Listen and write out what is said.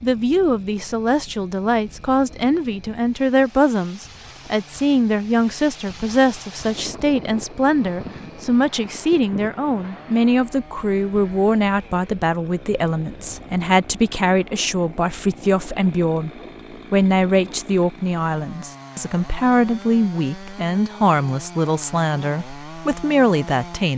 The view of these celestial delights caused envy to enter their bosoms, at seeing their young sister possessed of such state and splendor, so much exceeding their own. Many of the crew were worn out by the battle with the elements, and had to be carried ashore by Frithiof and Bjorn when they reached the Orkney Islands. It's a comparatively weak and harmless little slander, with merely that taint